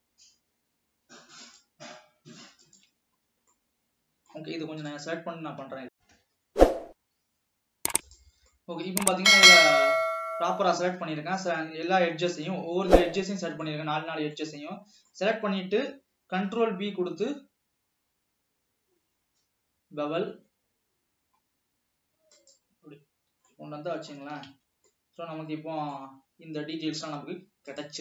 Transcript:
Okay, இது கொஞ்சம் நான் செலக்ட் பண்ணி நான் பண்றேன். ஓகே, இப்போ பாத்தீங்கன்னா இதுல ப்ராப்பரா செலக்ட் பண்ணிருக்கேன். எல்லா எட்ஜஸையும் ஒவ்வொரு எட்ஜஸையும் செலக்ட் பண்ணிருக்கேன். 4 எட்ஜஸையும் செலக்ட் பண்ணிட்டு கண்ட்ரோல் பி கொடுத்து பெவல் கொண்டு வந்தா வச்சுங்களேன். ஸோ நமக்கு இப்போ இந்த டீட்டெயில்ஸ்லாம் நமக்கு கிடைச்சு